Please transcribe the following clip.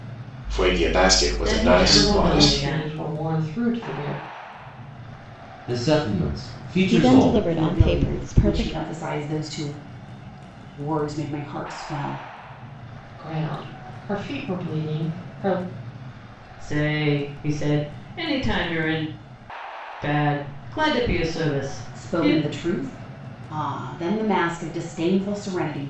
Flaky a basket with a nice modest. The settlements. Features all. Delivered on paper. It's perfect. Emphasize those two words made my heart swell. Ground. Her feet were bleeding. Say, he said, anytime you're in bad, glad to be of service. Spoken the truth. Ah, then the mask of disdainful serenity